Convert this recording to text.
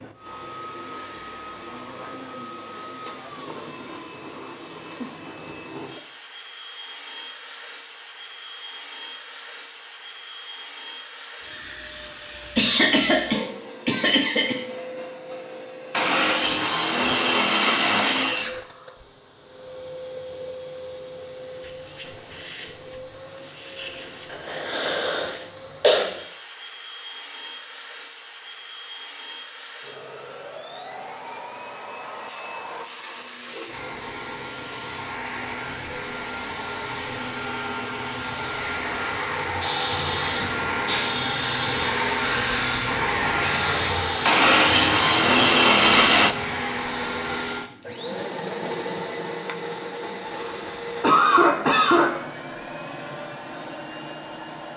(no speech)